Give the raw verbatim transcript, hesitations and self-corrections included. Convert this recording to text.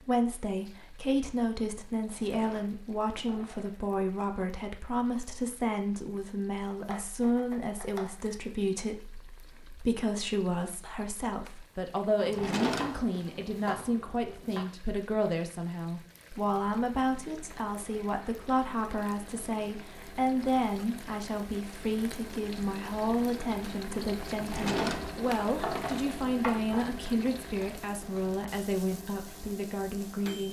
Wednesday, Kate noticed Nancy Ellen watching for the boy Robert had promised to send with the mail as soon as it was distributed, because she was herself. But although it was neat and clean, it did not seem quite the thing to put a girl there somehow. While I'm about it, I'll see what the clodhopper has to say, and then I shall be free to give my whole attention to the gentleman. Well, did you find Diana a kindred spirit? Asked Marilla as they went up through the garden of green